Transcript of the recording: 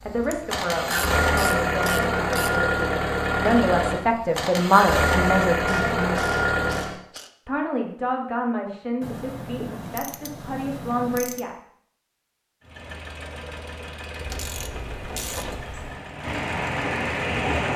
At the risk of none less effective than moderate and measured. Carnally doggone my shins at this beat, that's the puttiest long break yet.